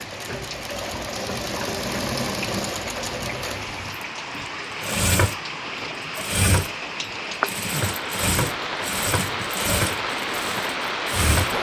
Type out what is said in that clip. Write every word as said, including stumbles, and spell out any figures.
(no speech)